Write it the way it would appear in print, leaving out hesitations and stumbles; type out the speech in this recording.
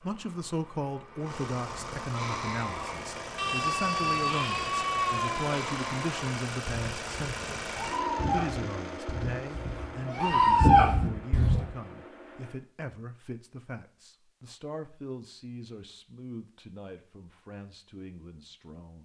Much of the so-called orthodox economic analysis is essentially erroneous as applied to the conditions of the past century. It is erroneous today and will be so for years to come, if it ever fits the facts. The star-filled seas are smooth tonight from France to England strown.